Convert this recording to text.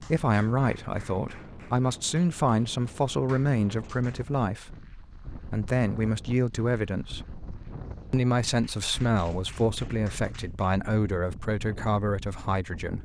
If I am right, I thought, I must soon find some fossil remains of primitive life, and then we must yield to evidence. Only my sense of smell was forcibly affected by an odour of protocarburet of hydrogen.